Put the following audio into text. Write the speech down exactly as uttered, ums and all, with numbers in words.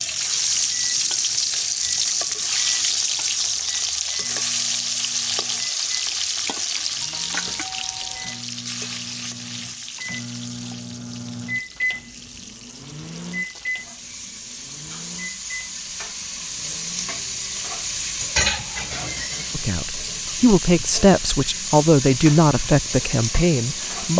He will take steps which, although they do not affect the campaign,